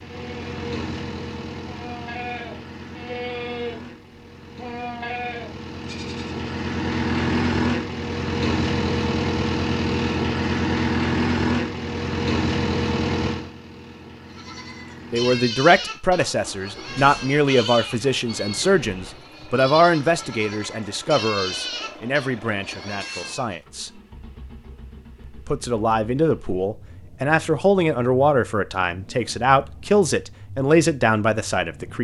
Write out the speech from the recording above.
They were the direct predecessors, not merely of our physicians and surgeons, but of our investigators and discoverers in every branch of natural science. Puts it alive into the pool, and after holding it underwater for a time, takes it out, kills it, and lays it down by the side of the creek.